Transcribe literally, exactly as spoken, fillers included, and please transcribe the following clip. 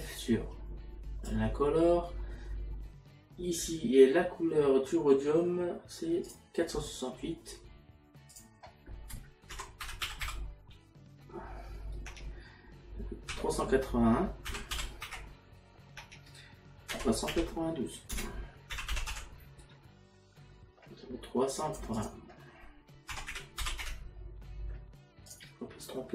sur la color. Ici, et la couleur du rhodium, c'est quatre cent soixante-huit. trois cent quatre-vingt-un. trois cent quatre-vingt-douze. trois cent quatre-vingts. On peut se tromper.